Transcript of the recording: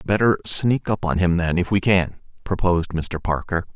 "Better sneak up on him, then, if we can," proposed Mr. Parker.